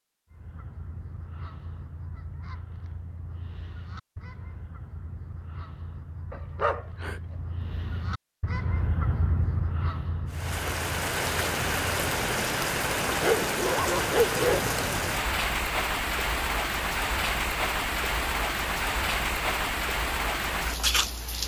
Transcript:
(no speech)